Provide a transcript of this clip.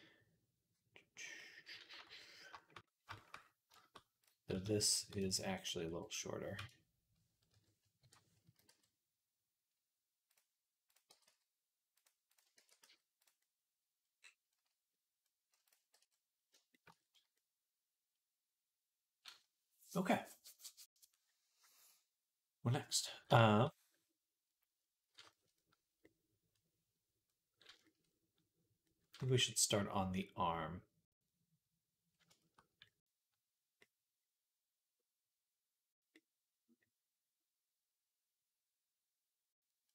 So this is actually a little shorter. Okay. What next? We should start on the arm.